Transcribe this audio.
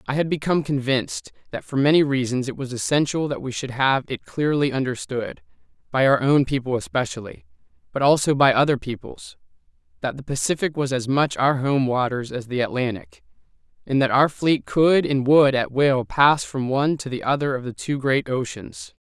I had become convinced that for many reasons it was essential that we should have it clearly understood, by our own people especially, but also by other peoples, that the Pacific was as much our home waters as the Atlantic, and that our fleet could and would at will pass from one to the other of the two great oceans.